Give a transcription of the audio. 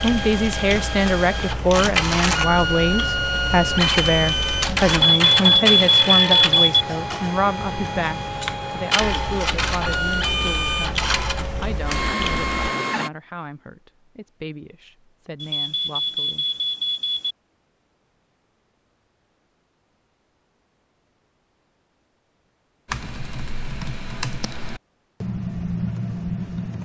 Won't Daisy's hair stand erect with horror at man's wild ways? Asked M. Javert, presently, when Teddy had swarmed up his waistcoat, and Rob up his back, till they always flew at their father's minuscule wisdom. I don't. I never fight, no matter how I'm hurt. It's babyish, said Nan, loftily.